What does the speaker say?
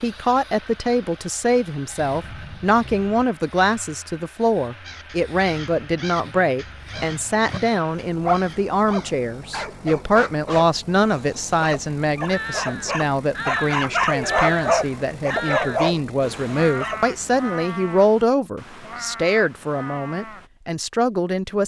He caught at the table to save himself, knocking one of the glasses to the floor. It rang but did not break, and sat down in one of the armchairs. The apartment lost none of its size and magnificence now that the greenish transparency that had intervened was removed. Quite suddenly he rolled over, stared for a moment, and struggled into a